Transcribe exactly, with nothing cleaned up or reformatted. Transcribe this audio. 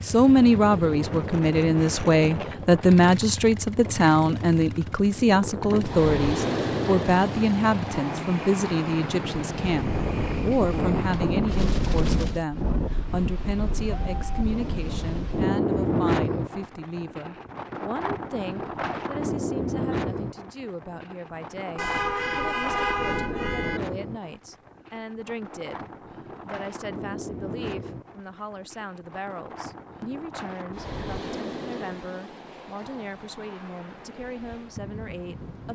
So many robberies were committed in this way that the magistrates of the town and the ecclesiastical authorities forbade the inhabitants from visiting the Egyptians' camp, or from having any intercourse with them, under penalty of excommunication and of a fine of fifty livres. One would think that as he seemed to have nothing to do about here by day, he could at least afford to go to bed early at night, and the drink did that, I steadfastly believe, from the holler sound of the barrels. When he returned, about the tenth of November, Laudonnière persuaded him to carry home seven or eight of